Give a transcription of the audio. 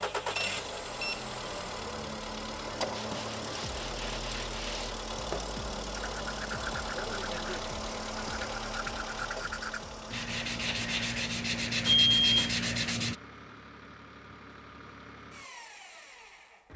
(no speech)